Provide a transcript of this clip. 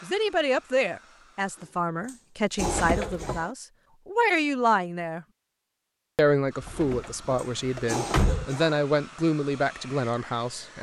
Is anybody up there? Asked the farmer, catching sight of Little Klaus. Why are you lying there? Staring like a fool at the spot where she had been, and then I went gloomily back to Glenarm House.